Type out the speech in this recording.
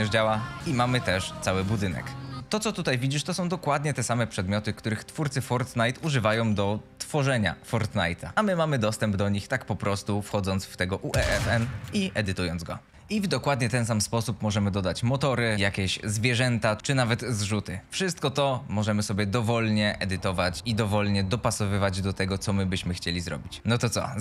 działa i mamy też cały budynek. To, co tutaj widzisz, to są dokładnie te same przedmioty, których twórcy Fortnite używają do tworzenia Fortnite'a. A my mamy dostęp do nich tak po prostu, wchodząc w tego UEFN i edytując go. I w dokładnie ten sam sposób możemy dodać motory, jakieś zwierzęta, czy nawet zrzuty. Wszystko to możemy sobie dowolnie edytować i dowolnie dopasowywać do tego, co my byśmy chcieli zrobić. No to co?